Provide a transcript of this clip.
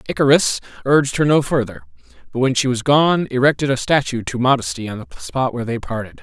Icarus urged her no further, but when she was gone, erected a statue to Modesty on the spot where they parted.